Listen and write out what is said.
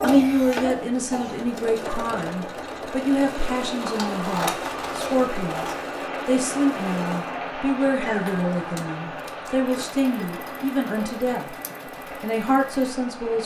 I mean, you are yet innocent of any great crime, but you have passions in your heart, scorpions. They sleep now. Beware how you awaken them. They will sting you, even unto death. And a heart so sensible as